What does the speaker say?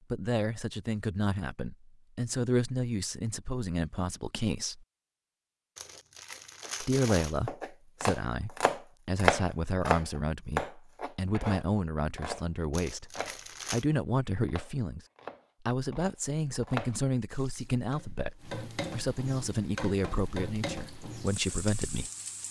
But there, such a thing could not happen, and so there is no use in supposing an impossible case. "Dear Layla," said I, as I sat with her arms around me, and with my own around her slender waist, "I do not want to hurt your feelings. I was about saying something concerning the Kosekin alphabet, or something else of an equally appropriate nature, when she prevented me.